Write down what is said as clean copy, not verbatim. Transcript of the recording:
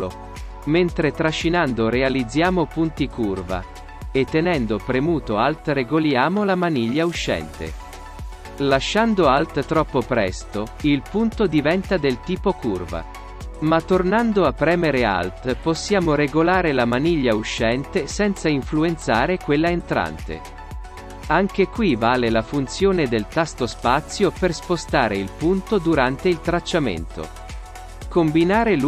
mentre trascinando realizziamo punti curva, e tenendo premuto Alt regoliamo la maniglia uscente. Lasciando Alt troppo presto, il punto diventa del tipo curva. Ma tornando a premere Alt possiamo regolare la maniglia uscente senza influenzare quella entrante. Anche qui vale la funzione del tasto spazio per spostare il punto durante il tracciamento. Combinare